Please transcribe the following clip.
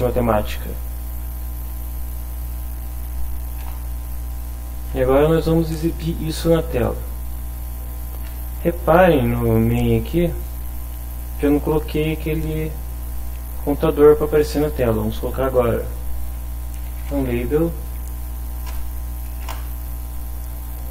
matemática. E agora nós vamos exibir isso na tela. Reparem no main aqui que eu não coloquei aquele contador para aparecer na tela. Vamos colocar agora um label